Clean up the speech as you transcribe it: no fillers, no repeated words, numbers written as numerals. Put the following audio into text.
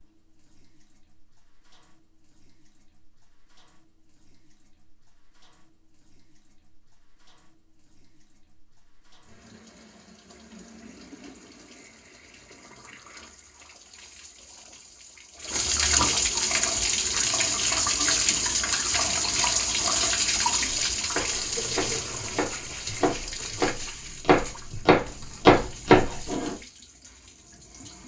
(no speech)